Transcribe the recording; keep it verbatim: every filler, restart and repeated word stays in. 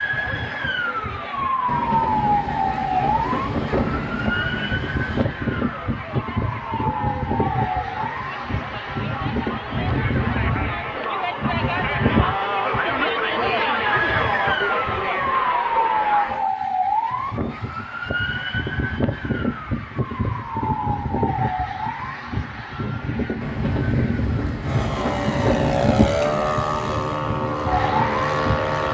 (no speech)